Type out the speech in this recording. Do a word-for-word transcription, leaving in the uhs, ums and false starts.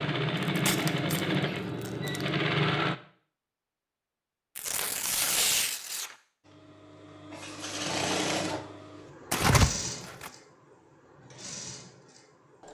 (no speech)